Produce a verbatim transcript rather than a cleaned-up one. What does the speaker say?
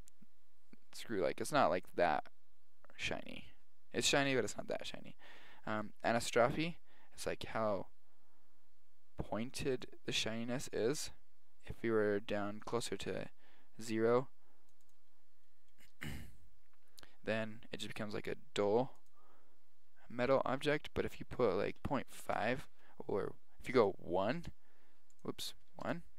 screw like it's not like that shiny. It's shiny, but it's not that shiny. Um, Anastrophe, it's like how pointed the shininess is. If we were down closer to zero, then it just becomes like a dull metal object. But if you put like zero point five, or if you go one, whoops, one,